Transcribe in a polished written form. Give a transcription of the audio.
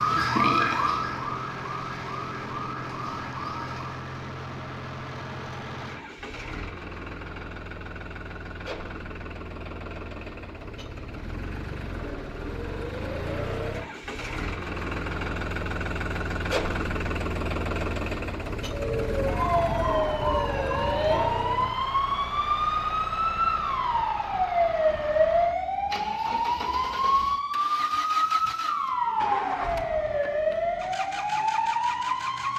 (no speech)